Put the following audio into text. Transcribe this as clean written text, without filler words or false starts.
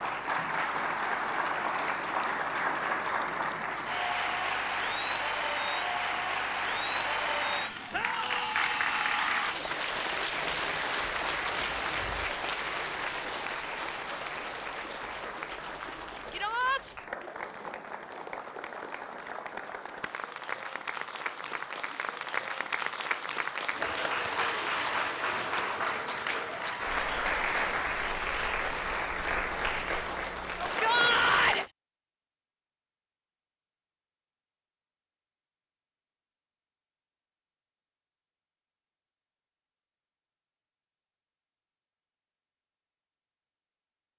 (no speech)